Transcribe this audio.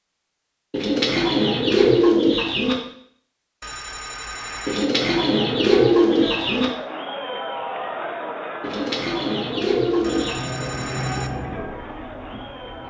(no speech)